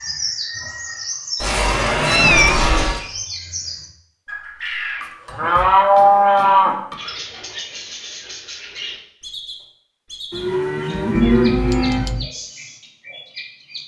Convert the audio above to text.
(no speech)